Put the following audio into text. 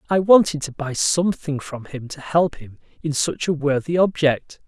I wanted to buy something from him to help him in such a worthy object.